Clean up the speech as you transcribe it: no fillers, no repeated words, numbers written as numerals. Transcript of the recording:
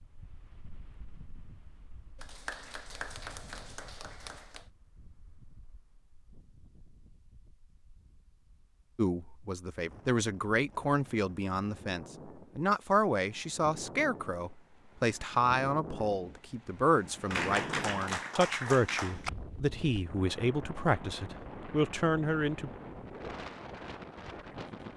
Who was the favorite? There was a great cornfield beyond the fence, and not far away she saw a scarecrow placed high on a pole to keep the birds from the ripe corn. Such virtue that he who is able to practice it will turn her into